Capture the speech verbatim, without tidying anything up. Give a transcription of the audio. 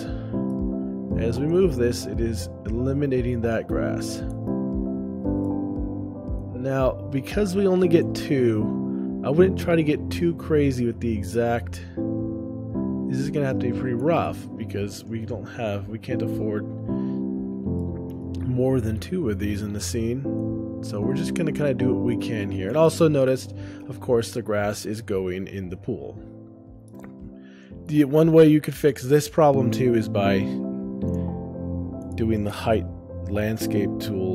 As we move this, it is eliminating that grass. Now, because we only get two, I wouldn't try to get too crazy with the exact. This is going to have to be pretty rough because we don't have, we can't afford more than two of these in the scene. So we're just going to kind of do what we can here. And also noticed, of course, the grass is going in the pool. The one way you could fix this problem too is by doing the height landscape tool